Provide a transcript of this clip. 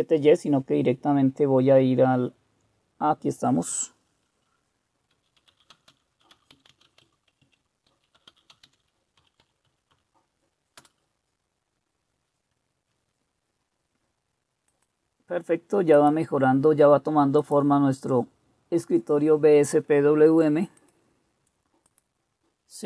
Y, sino que directamente voy a ir al... Aquí estamos. Perfecto, ya va mejorando, ya va tomando forma nuestro escritorio BSPWM.